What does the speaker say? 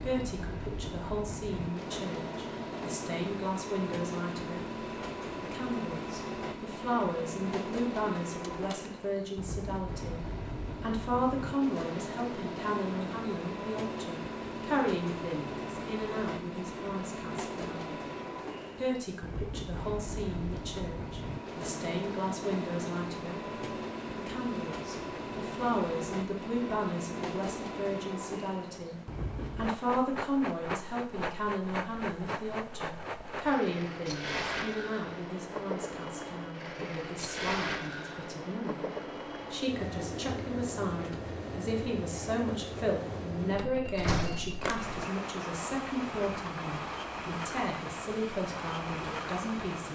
Gertie could picture the whole scene in the church, the stained glass windows lighted up, the candles, the flowers, and the blue banners of the Blessed Virgin's Fidelity, and Father Conroy was helping Canon O'Hanlon at the altar, carrying things in and out with his eyes cast down. Gertie could picture the whole scene in the church, the stained glass windows lighted up, the candles, the flowers, and the blue banners of the Blessed Virgin's Fidelity, and Father Conroy was helping Canon O'Hanlon at the altar, carrying things in and out with his eyes cast down. But with this slight and his bit of money, she could just chuck him aside as if he was so much filth, and never again would she cast as much as a second thought on him and tear his silly postcard into a dozen pieces.